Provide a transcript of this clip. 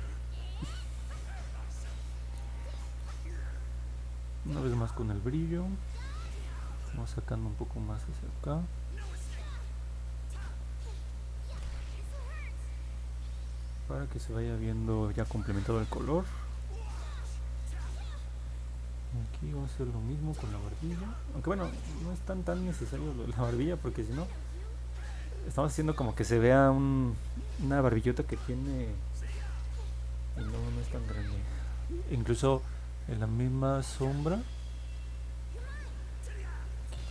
Una vez más con el brillo. Vamos sacando un poco más hacia acá. Para que se vaya viendo ya complementado el color. Aquí vamos a hacer lo mismo con la barbilla. Aunque bueno, no es tan necesario lo de la barbilla, porque si no estamos haciendo como que se vea una barbillota que tiene y no es tan grande. Incluso en la misma sombra